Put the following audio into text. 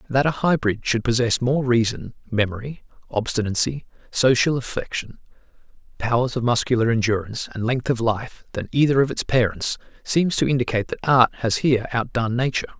that a hybrid should possess more reason, memory, obstinacy, social affection, powers of muscular endurance, and length of life than either of its parents seems to indicate that art has here outdone nature.